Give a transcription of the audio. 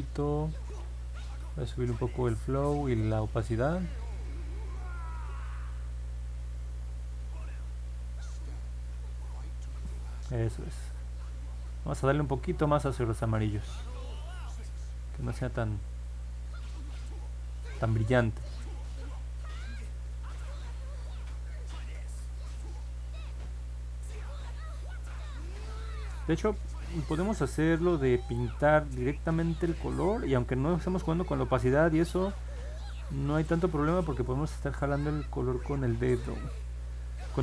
Voy a subir un poco el flow y la opacidad. Eso es. Vamos a darle un poquito más hacia los amarillos, que no sea tan brillante. De hecho, podemos hacerlo de pintar directamente el color, y aunque no estemos jugando con la opacidad y eso, no hay tanto problema porque podemos estar jalando el color con el dedo.